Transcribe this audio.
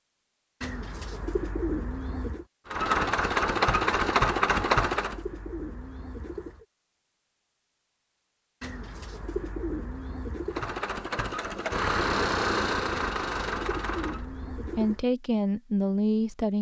and taken the lee studding